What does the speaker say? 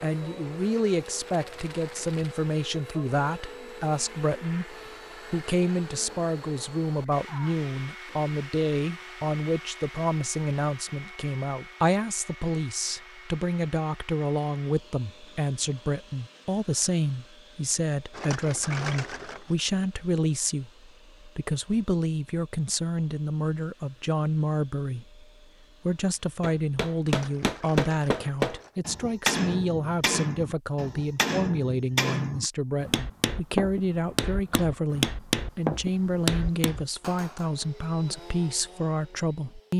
and you really expect to get some information through that? Asked Breton, who came into Spargo's room about noon on the day on which the promising announcement came out. I asked the police to bring a doctor along with them, answered Breton. All the same, he said, addressing them, we shan't release you, because we believe you're concerned in the murder of John Marbury. We're justified in holding you on that account. It strikes me you'll have some difficulty in formulating one, Mr. Breton. We carried it out very cleverly, and Chamberlain gave us £5,000 apiece for our trouble.